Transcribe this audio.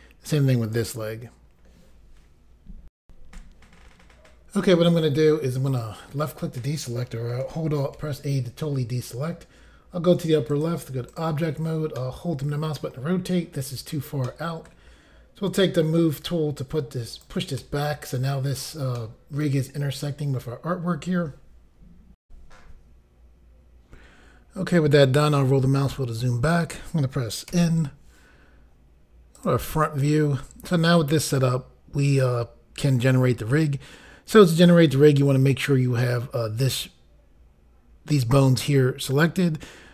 Same thing with this leg. Okay, what I'm going to do is I'm going to left click to deselect, or hold Alt, press A to totally deselect. I'll go to the upper left, go to object mode, I'll hold the mouse button to rotate. This is too far out. So we'll take the move tool to push this back. So now this rig is intersecting with our artwork here. Okay, with that done, I'll roll the mouse wheel to zoom back. I'm going to press N, or front view. So now with this set up, we can generate the rig. So to generate the rig, you want to make sure you have these bones here selected.